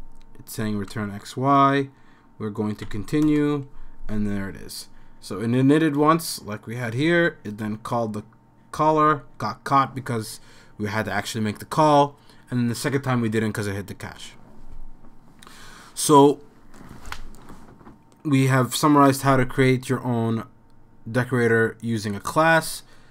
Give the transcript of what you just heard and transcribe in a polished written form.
It's saying return XY. We're going to continue, and there it is. So it initted once, like we had here. It then called the caller, got caught because we had to actually make the call, and then the second time we didn't because it hit the cache. So we have summarized how to create your own decorator using a class.